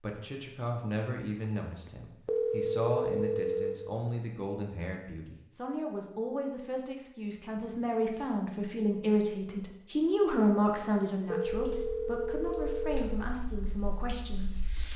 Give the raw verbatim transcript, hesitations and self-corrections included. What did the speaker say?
But Chichikov never even noticed him. He saw in the distance only the golden-haired beauty. Sonia was always the first excuse Countess Mary found for feeling irritated. She knew her remarks sounded unnatural, but could not refrain from asking some more questions.